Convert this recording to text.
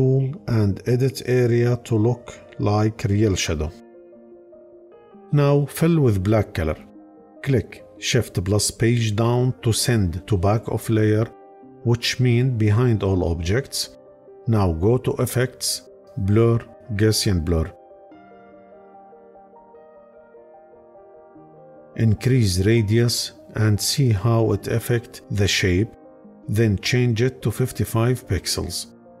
and edit area to look like real shadow. Now fill with black color. Click Shift plus page down to send to back of layer, which means behind all objects. Now go to Effects, Blur, Gaussian Blur. Increase radius and see how it affects the shape, then change it to 55 pixels.